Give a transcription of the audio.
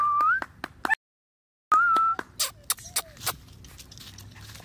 (no speech)